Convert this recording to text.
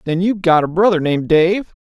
Then you got a brother named Dave?